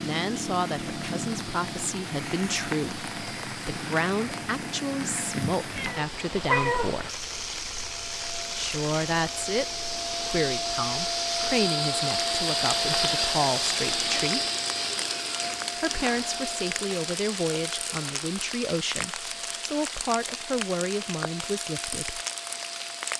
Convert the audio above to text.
Nan saw that her cousin's prophecy had been true. The ground actually smoked after the downpour. "Sure that's it?" queried Tom, craning his neck to look up into the tall, straight tree. Her parents were safely over their voyage on the wintry ocean, so a part of her worry of mind was lifted.